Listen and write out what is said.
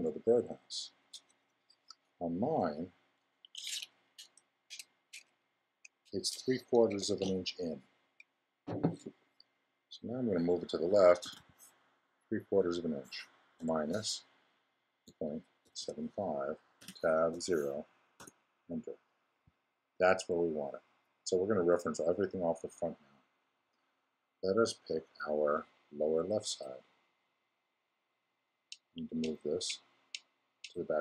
of the birdhouse. On mine, it's 3/4 of an inch in. So now I'm going to move it to the left, 3/4 of an inch, minus 0.75, tab 0, enter. That's where we want it. So we're going to reference everything off the front now. Let us pick our lower left side. I need to move this to the back.